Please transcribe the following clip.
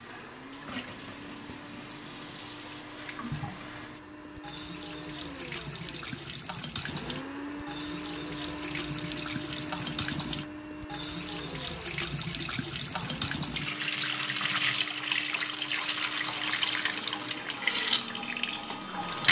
(no speech)